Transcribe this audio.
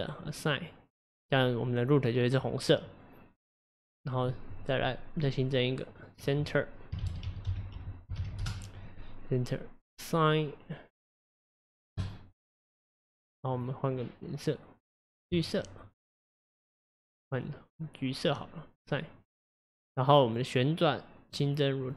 assign， 这样我们的 root 就会是红色，然后再新增一个 center sign， 然后我们换个颜色，绿色，换橘色好了 sign， 然后我们旋转新增 root。